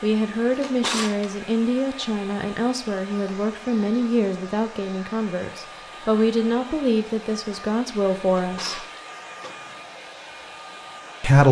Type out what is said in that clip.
We had heard of missionaries in India, China, and elsewhere who had worked for many years without gaining converts, but we did not believe that this was God's will for us. Cattle